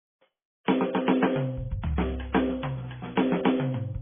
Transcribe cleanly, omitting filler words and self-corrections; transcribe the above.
(no speech)